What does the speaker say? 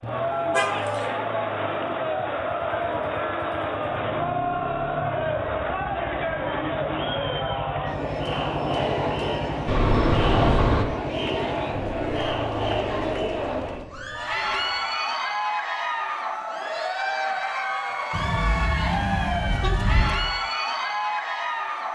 (no speech)